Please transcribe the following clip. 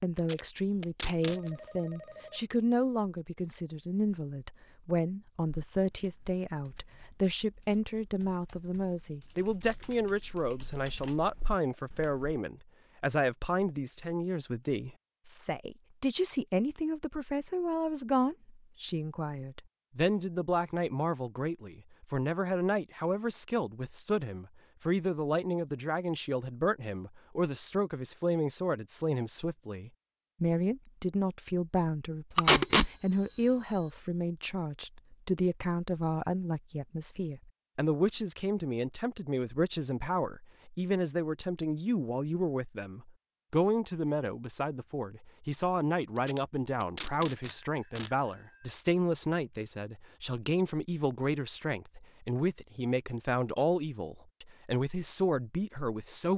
and though extremely pale and thin, she could no longer be considered an invalid, when, on the 30th day out, their ship entered the mouth of the Mersey. "They will deck me in rich robes, and I shall not pine for fair raiment, as I have pined these 10 years with thee." "Say, did you see anything of the professor while I was gone?" she inquired. Then did the Black Knight marvel greatly, for never had a knight, however skilled, withstood him, for either the lightning of the dragon shield had burnt him, or the stroke of his flaming sword had slain him swiftly. Merian did not feel bound to reply, and her ill health remained charged to the account of our unlucky atmosphere. "And the witches came to me and tempted me with riches and power, even as they were tempting you while you were with them." Going to the meadow beside the ford, he saw a knight riding up and down, proud of his strength and valor. "The stainless knight," they said, "shall gain from evil greater strength, and with it he may confound all evil, and with his sword beat her with so